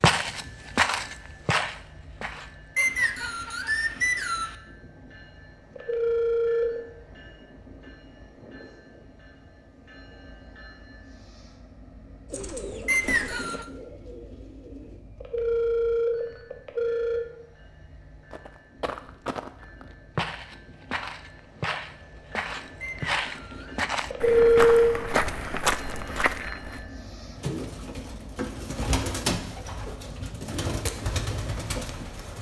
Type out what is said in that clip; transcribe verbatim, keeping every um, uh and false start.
(no speech)